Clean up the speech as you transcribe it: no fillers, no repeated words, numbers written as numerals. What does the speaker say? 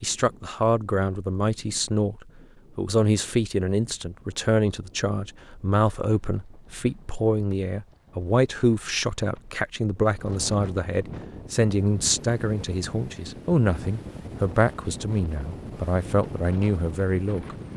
He struck the hard ground with a mighty snort, but was on his feet in an instant, returning to the charge, mouth open, feet pawing the air. A white hoof shot out, catching the black on the side of the head, sending him staggering to his haunches. Oh, nothing. Her back was to me now, but I felt that I knew her very look.